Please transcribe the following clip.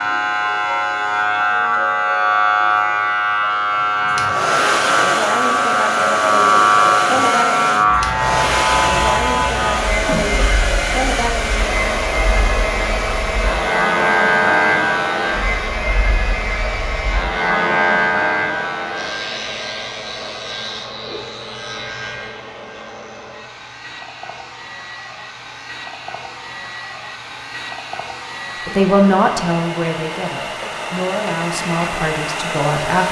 They will not tell where they get it, nor allow small parties to go up after.